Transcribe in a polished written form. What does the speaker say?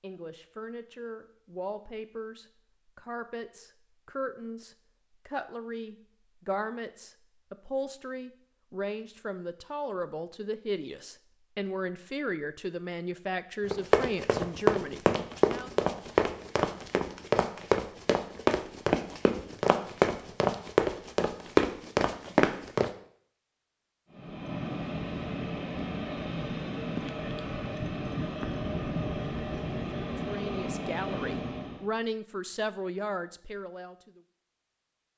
English furniture, wallpapers, carpets, curtains, cutlery, garments, upholstery, ranged from the tolerable to the hideous, and were inferior to the manufactures of France and Germany. Gallery running for several yards parallel to the